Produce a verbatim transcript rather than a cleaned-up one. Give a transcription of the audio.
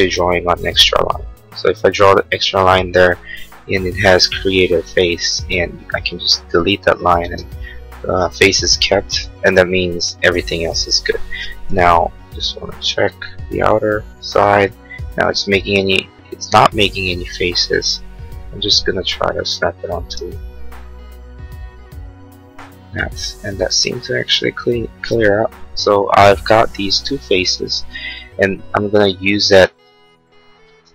drawing on an extra line. So if I draw the extra line there and it has created a face, and I can just delete that line and the uh, face is kept, and that means everything else is good. Now just want to check the outer side. Now it's making any it's not making any faces. I'm just gonna try to snap it onto that, and that seems to actually clean, clear out. So I've got these two faces, and I'm gonna use that